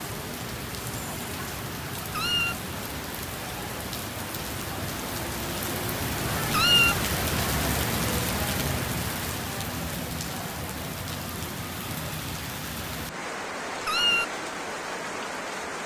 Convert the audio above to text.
(no speech)